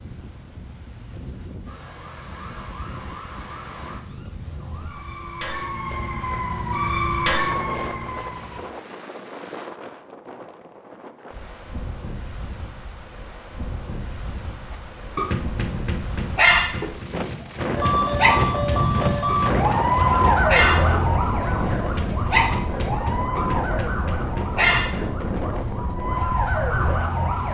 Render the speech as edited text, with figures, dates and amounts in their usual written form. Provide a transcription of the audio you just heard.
(no speech)